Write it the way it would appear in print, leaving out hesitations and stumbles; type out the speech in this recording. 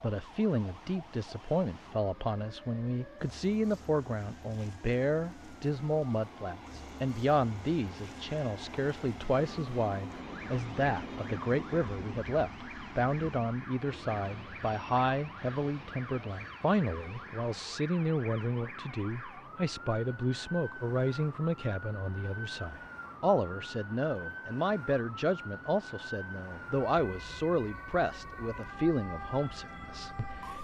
but a feeling of deep disappointment fell upon us when we could see in the foreground only bare, dismal mudflats, and beyond these a channel scarcely twice as wide as that of the great river we had left, bounded on either side by high, heavily timbered land. Finally, while sitting there wondering what to do, I spied a blue smoke arising from a cabin on the other side. Oliver said no, and my better judgment also said no, though I was sorely pressed with a feeling of homesickness.